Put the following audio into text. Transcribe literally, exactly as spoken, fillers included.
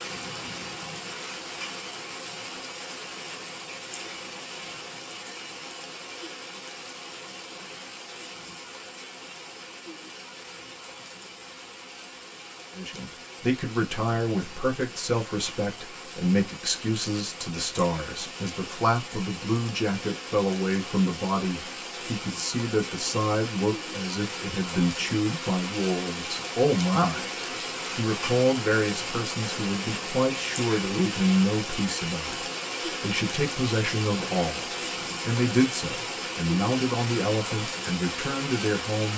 They could retire with perfect self-respect and make excuses to the stars. As the flap of the blue jacket fell away from the body, he could see that the side looked as if it had been chewed by wolves. Oh my! He recalled various persons who would be quite sure to leave him no peace about it. They should take possession of all. And they did so, and mounted on the elephant and returned to their home